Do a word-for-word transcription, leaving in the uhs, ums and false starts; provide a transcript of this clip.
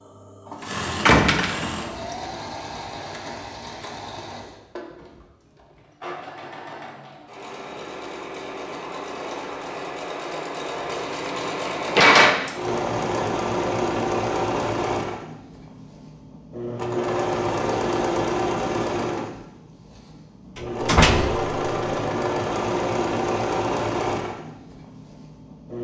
(no speech)